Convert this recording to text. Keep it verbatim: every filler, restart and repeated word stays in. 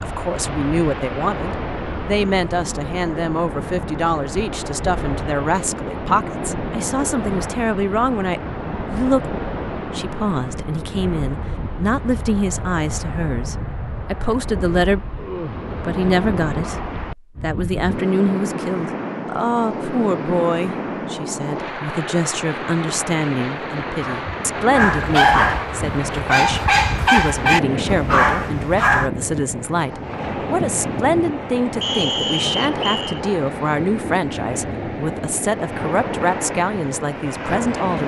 Of course, we knew what they wanted. They meant us to hand them over fifty dollars each to stuff into their rascally pockets. I saw something was terribly wrong when I... You look... She paused, and he came in, not lifting his eyes to hers. I posted the letter, but he never got it. That was the afternoon he was killed. Oh, poor boy, she said, with a gesture of understanding and pity. Splendid movement, said Mister Fyshe. He was a leading shareholder and director of the Citizens' Light. What a splendid thing to think that we shan't have to deal for our new franchise with a set of corrupt rapscallions like these present aldermen.